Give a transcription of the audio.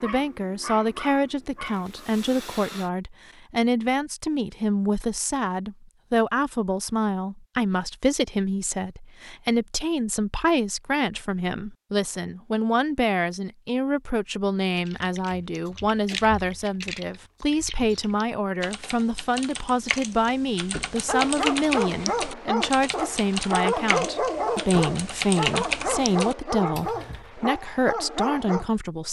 The banker saw the carriage of the Count enter the courtyard, and advanced to meet him with a sad, though affable smile. "I must visit him," he said, "and obtain some pious grant from him." "Listen, when one bears an irreproachable name, as I do, one is rather sensitive. Please pay to my order, from the fund deposited by me, the sum of 1 million, and charge the same to my account." Bane, Fane, Sane, what the devil? Neck hurts, darned uncomfortable.